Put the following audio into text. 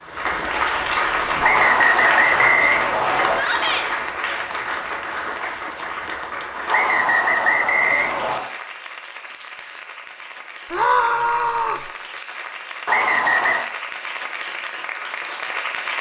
(no speech)